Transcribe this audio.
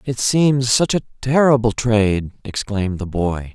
"It seems such a terrible trade," exclaimed the boy.